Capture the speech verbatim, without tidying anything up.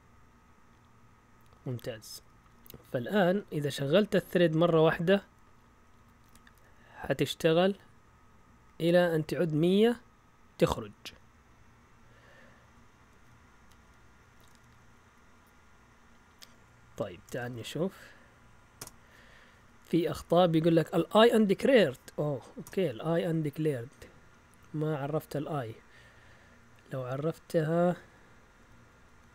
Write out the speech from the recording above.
ممتاز. فالآن إذا شغلت الثريد مرة واحدة هتشتغل إلى أن تعد مية تخرج. طيب تعال نشوف. في أخطاء بيقول لك الآي انديكليرد. أوه أوكي الآي انديكليرد ما عرفت الآي. لو عرفتها